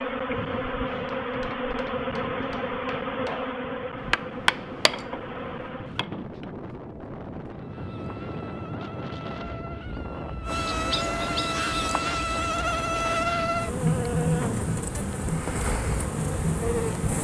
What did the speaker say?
(no speech)